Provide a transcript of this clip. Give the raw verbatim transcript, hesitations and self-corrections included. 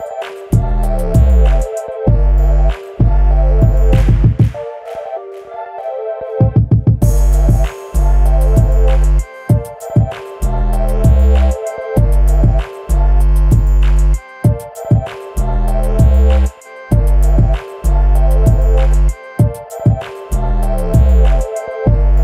(no speech)